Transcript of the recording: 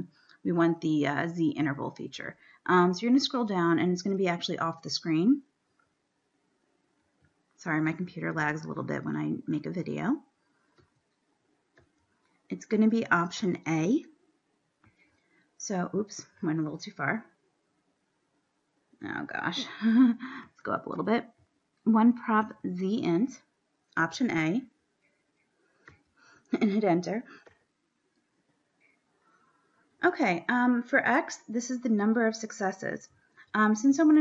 we want the Z interval feature. So you're going to scroll down, and it's going to be actually off the screen. Sorry, my computer lags a little bit when I make a video. It's going to be option A. So, oops, went a little too far. Oh gosh, let's go up a little bit. 1prop Z int, option A, and hit enter. Okay, for X, this is the number of successes. Since I'm going to